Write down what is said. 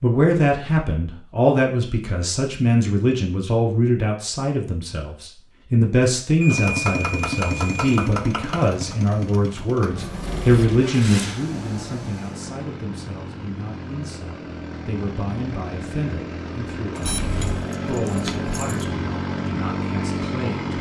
But where that happened, all that was because such men's religion was all rooted outside of themselves, in the best things outside of themselves indeed, but because, in our Lord's words, their religion was rooted in something outside of themselves and not inside, they were by and by offended and threw it out. For once the potter's wheel did not cast clay